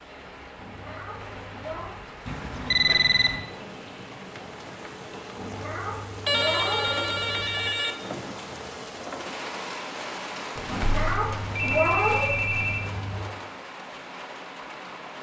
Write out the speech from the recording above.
(no speech)